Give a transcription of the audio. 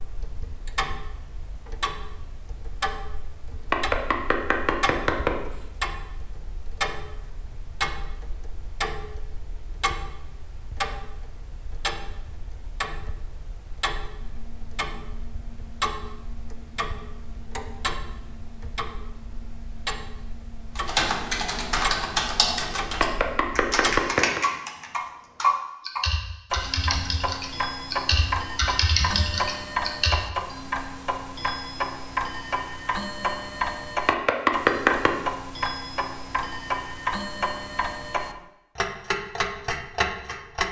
(no speech)